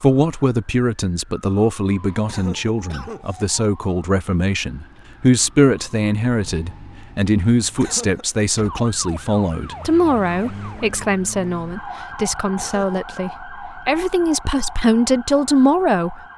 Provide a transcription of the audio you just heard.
For what were the Puritans but the lawfully begotten children of the so-called Reformation, whose spirit they inherited, and in whose footsteps they so closely followed? "Tomorrow," exclaimed Sir Norman, disconsolately. "Everything is postponed until tomorrow.